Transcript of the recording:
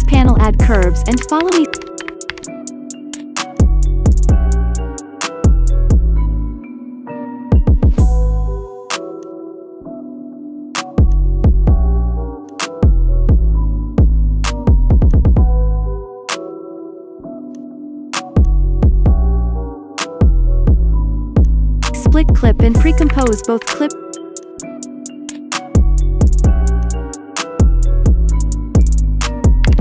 panel add curves and follow me. Split clip and pre-compose both clip.